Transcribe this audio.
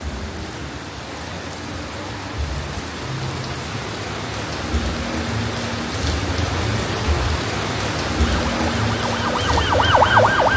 (no speech)